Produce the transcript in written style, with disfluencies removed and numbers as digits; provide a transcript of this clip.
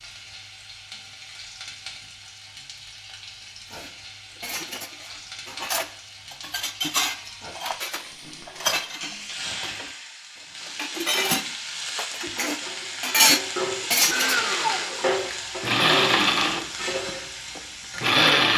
(no speech)